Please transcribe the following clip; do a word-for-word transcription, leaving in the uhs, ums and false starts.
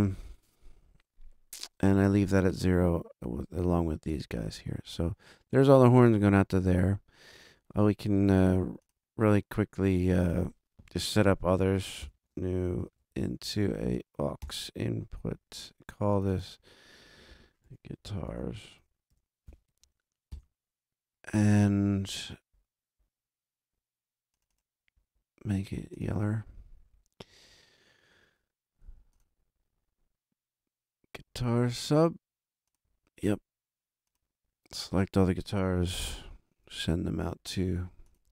And I leave that at zero along with these guys here. So there's all the horns going out to there. Uh, we can uh, really quickly uh, just set up others new into a aux input. Call this guitars. And make it yeller. Guitar sub. Yep. Select all the guitars. Send them out to